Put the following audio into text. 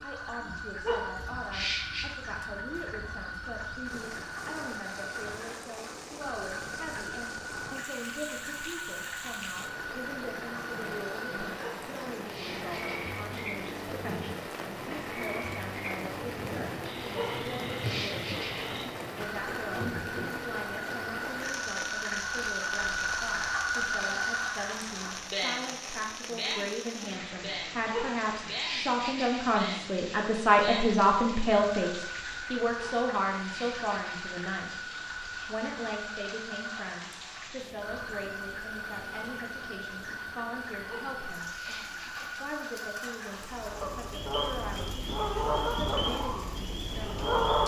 I obviously said I oughta. I forgot how rude it would sound, but I don't remember if they were so slow and heavy and so indifferent to people somehow. There's a difference for the rules and the only result of conscious perfection. This girl sounds like a good girl. With that girl, this blindness had not been the result of an equivalent lack of thought. The fellow at 17, silent, practical, brave, and handsome, had perhaps softened unconsciously at the sight of his often pale face. He worked so hard and so far into the night. When at length they became friends, the fellow gravely and without any hesitation volunteered to help him. Why was it that he was impelled to such a puerile vanity?